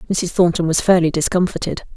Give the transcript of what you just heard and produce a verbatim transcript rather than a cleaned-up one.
Missus Thornton was fairly discomfited.